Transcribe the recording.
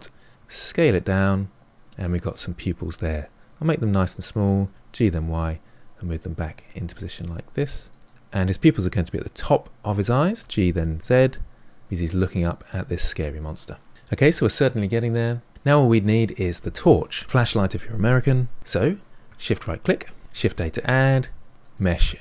scale it down, and we've got some pupils there. I'll make them nice and small, G then Y, and move them back into position like this. And his pupils are going to be at the top of his eyes, G then Z, because he's looking up at this scary monster. Okay, so we're certainly getting there. Now all we need is the torch, flashlight if you're American. So, shift right click, shift A to add, mesh